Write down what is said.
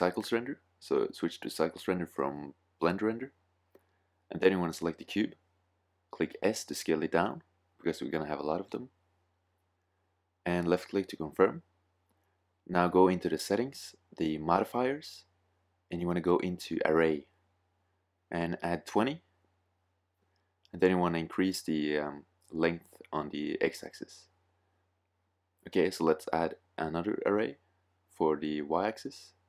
cycles render, so switch to cycles render from blend render, and then you want to select the cube, click S to scale it down because we're going to have a lot of them, and left click to confirm. Now go into the settings, the modifiers, and you want to go into array and add 20, and then you want to increase the length on the x-axis. Okay, so let's add another array for the y-axis,